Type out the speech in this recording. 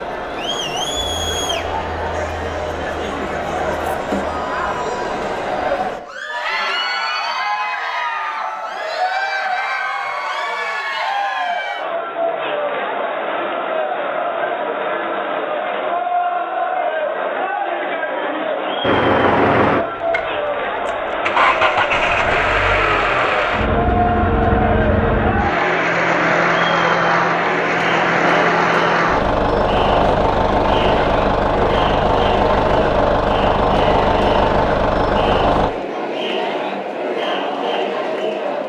(no speech)